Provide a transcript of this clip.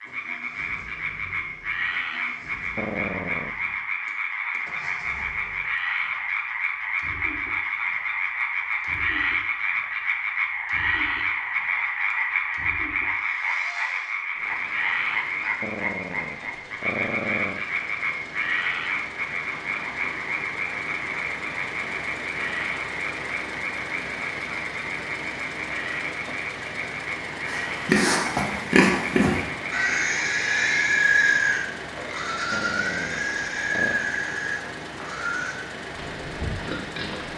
(no speech)